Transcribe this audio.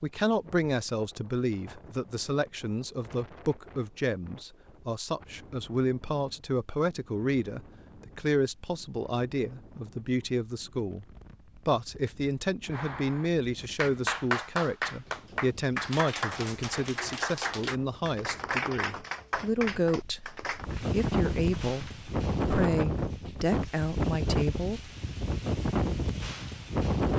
We cannot bring ourselves to believe that the selections of the Book of Gems are such as will impart to a poetical reader the clearest possible idea of the beauty of the school. But if the intention had been merely to show the school's character, the attempt might have been considered successful in the highest degree. Little goat, if you're able, pray deck out my table.